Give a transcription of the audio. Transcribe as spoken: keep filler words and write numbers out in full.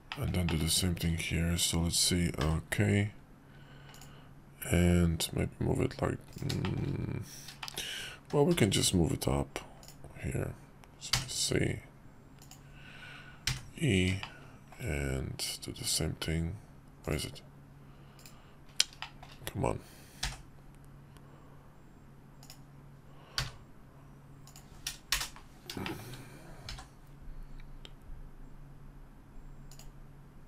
And then do the same thing here. So let's see, okay. And maybe move it like, mm, well, we can just move it up here. So C, E, and do the same thing. Where is it? Come on.